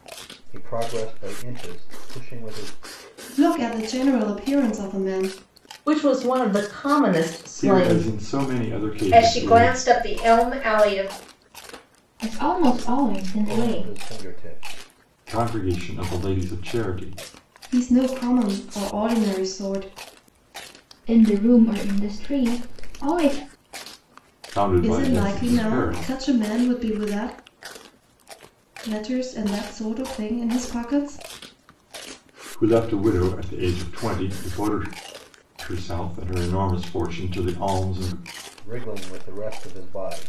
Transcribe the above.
He progressed by inches, pushing with his... Look at the general appearance of the man. Which was one of the commonest slang. As in so many other cases. As she glanced up the elm alley of... It's almost always in lane. Congregation of the Ladies of Charity. He's no common or ordinary sort. In the room or in the street, always. Is it likely now such a man would be without letters and that sort of thing in his pockets? Who left a widow at the age of 20, devoted herself and her enormous fortune to the alms and wriggling with the rest of his body.